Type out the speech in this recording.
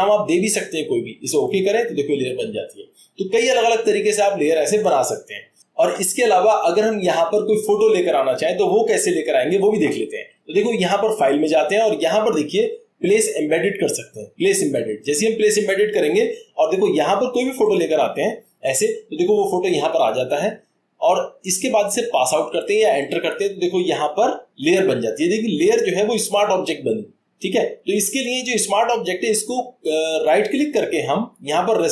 नाम आप दे भी सकते हैं कोई भी, इसे ओके करें तो देखो लेयर बन जाती है। तो कई अलग अलग तरीके से आप लेयर ऐसे बना सकते हैं। और इसके अलावा अगर हम यहाँ पर कोई फोटो लेकर आना चाहें तो वो कैसे लेकर आएंगे वो भी देख लेते हैं। तो देखो यहाँ पर फाइल में जाते हैं और यहाँ पर देखिए प्लेस एम्बेडेड कर सकते हैं, प्लेस एम्बेडेड। जैसे हम प्लेस एम्बेडेड करेंगे और देखो यहाँ पर कोई भी फोटो लेकर आते हैं ऐसे, तो देखो वो फोटो यहाँ पर आ जाता है और इसके बाद से पास आउट करते हैं या एंटर करते हैं तो देखो यहाँ पर लेयर बन जाती है। देखिए लेयर जो है वो स्मार्ट ऑब्जेक्ट बनी, ठीक है। तो इसके लिए जो स्मार्ट ऑब्जेक्ट है इसको राइट क्लिक करके हम यहाँ पर